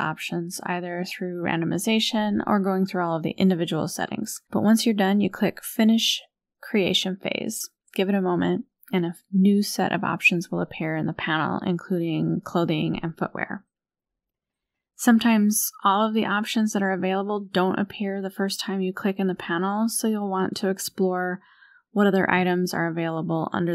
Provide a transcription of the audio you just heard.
options either through randomization or going through all of the individual settings. But once you're done, you click Finish Creation Phase. Give it a moment, and a new set of options will appear in the panel, including clothing and footwear. Sometimes all of the options that are available don't appear the first time you click in the panel, so you'll want to explore what other items are available under